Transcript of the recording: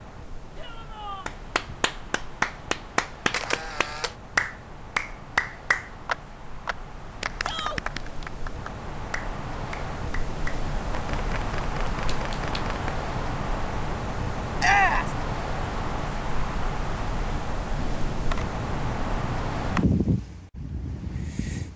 (no speech)